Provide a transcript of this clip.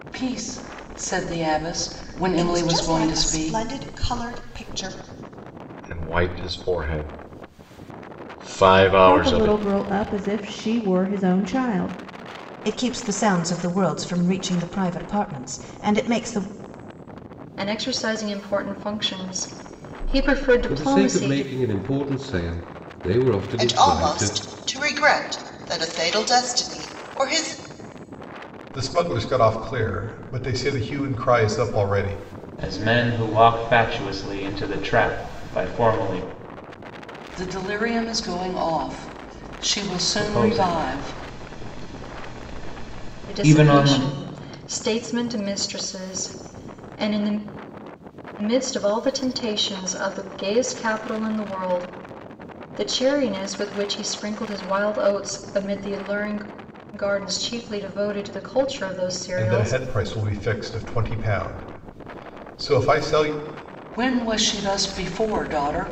"Peace," said the abbess, when Emily was going to speak. Splendid colored picture. And wiped his forehead. 5 hours of it. The little girl up as if she were his own child. It keeps the sounds of the worlds from reaching the private apartments, and it makes the... and exercising important functions. He preferred diplomacy. For the sake of making an important sale, they were often and almost to regret that a fatal destiny, or his... The smugglers got off clear, but they say the hue and cry is up already. As men who walk fatuously into the trap by formally... The delirium is going off. She will soon revive. Even on them. Statesmen to mistresses, and in the midst of all the temptations of the gayest capital in the world, the cheeriness with which he sprinkled his wild oats amid the alluring gardens chiefly devoted to the culture of those cereals. And the head price will be fixed of £20. So if I sell you... When was she thus before, daughter?